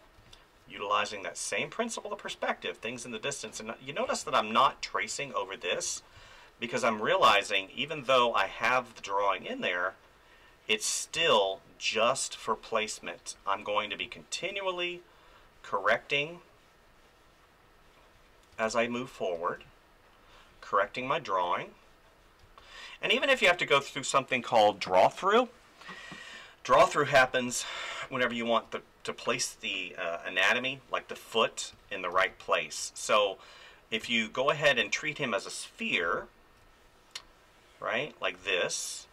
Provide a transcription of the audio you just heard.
Utilizing that same principle of perspective, things in the distance. And you notice that I'm not tracing over this because I'm realizing even though I have the drawing in there, it's still just for placement. I'm going to be continually correcting as I move forward, correcting my drawing. And even if you have to go through something called draw through happens whenever you want to place the anatomy, like the foot, in the right place. So if you go ahead and treat him as a sphere, right, like this,